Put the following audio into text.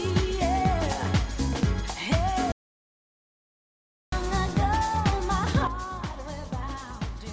(no speech)